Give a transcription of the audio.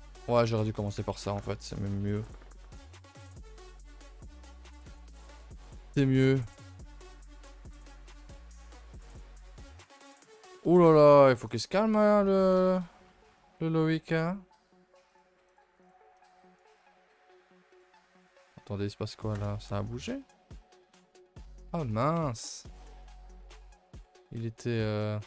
Ouais, j'aurais dû commencer par ça en fait, c'est même mieux. C'est mieux. Ouh là là, il faut qu'il se calme hein, le Loïc. Hein. Attendez, il se passe quoi là? Ça a bougé? Ah mince. Il était...